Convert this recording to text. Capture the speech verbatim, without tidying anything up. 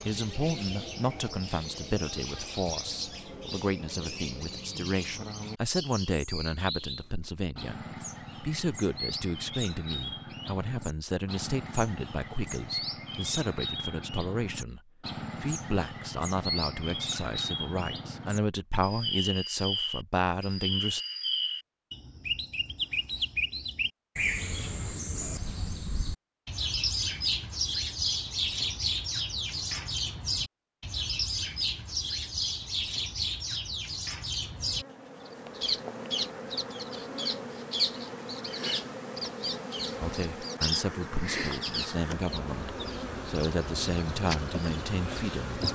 It is important not to confound stability with force, or the greatness of a thing with its duration. I said one day to an inhabitant of Pennsylvania, "Be so good as to explain to me how it happens that in a state founded by Quakers and celebrated for its toleration, freed blacks are not allowed to exercise civil rights. Unlimited power is in itself a bad and dangerous..." And several principles of Islamic government, so as at the same time to maintain freedom